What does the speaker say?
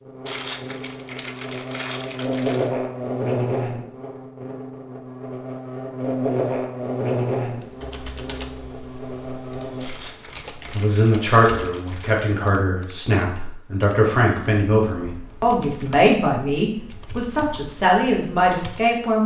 I was in the chart room with Captain Carter, Snap, and Dr. Frank bending over me. Object made by me was such a sally as might escape one